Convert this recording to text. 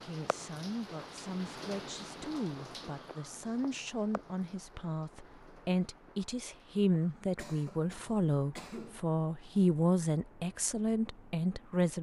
King's son got some scratches too, but the sun shone on his path, and it is him that we will follow, for he was an excellent and resolute